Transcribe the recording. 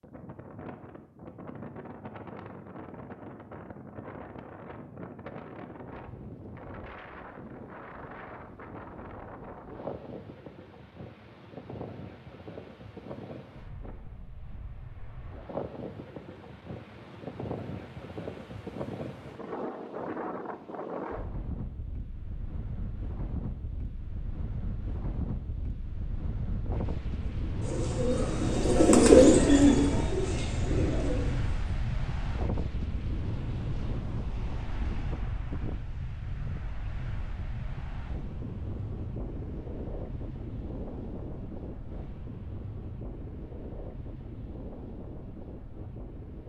(no speech)